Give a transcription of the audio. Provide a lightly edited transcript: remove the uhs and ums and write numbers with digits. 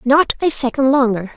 Not a second longer.